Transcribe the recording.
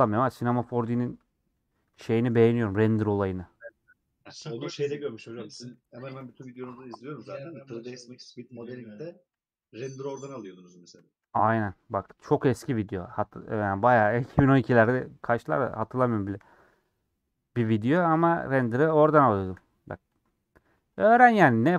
Ama Sinema 4D'nin şeyini beğeniyorum. Render olayını. Onu şeyde görmüş hocam. Hemen bütün videonuzu izliyorum zaten. 3ds Max Speed Modeling'de render oradan alıyordunuz mesela. Aynen. Bak çok eski video. Yani bayağı 2012'lerde kaçlar hatırlamıyorum bile. Bir video ama render'ı oradan alıyordum. Bak. Öğren yani. Ne